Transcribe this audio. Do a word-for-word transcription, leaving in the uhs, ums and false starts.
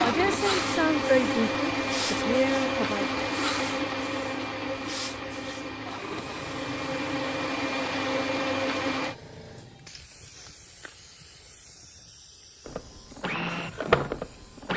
I guess it sounds very different, but here, how about you?